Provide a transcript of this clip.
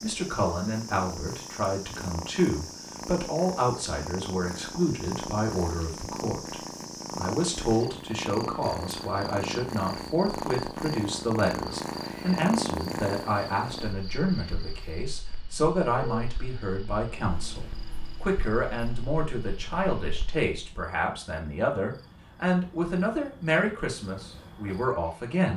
Mr. Cullen and Albert tried to come too, but all outsiders were excluded by order of the court. I was told to show cause why I should not forthwith produce the letters, and answered that I asked an adjournment of the case so that I might be heard by counsel, quicker and more to the childish taste, perhaps, than the other, and with another Merry Christmas we were off again.